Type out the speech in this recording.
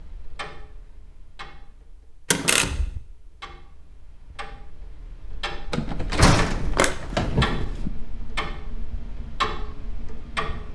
(no speech)